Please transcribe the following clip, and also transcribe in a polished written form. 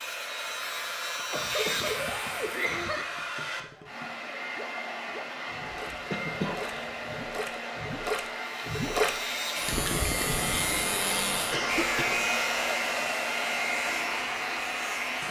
(no speech)